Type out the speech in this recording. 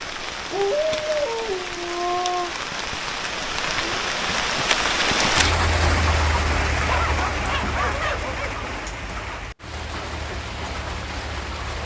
(no speech)